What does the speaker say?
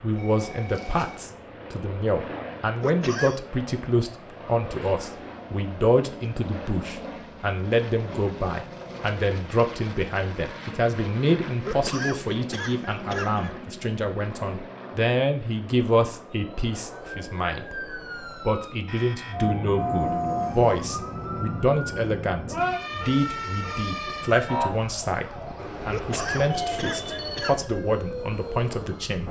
we was in the path to the mill, and when they got pretty close onto us, we dodged into the bush and let them go by, and then dropped in behind them. It has been made impossible for you to give an alarm, the stranger went on. Then he gave us a piece of his mind, but it didn't do no good. Boys, we done it elegant. Did slightly to one side, and his clenched fist caught the warden on the point of the chin.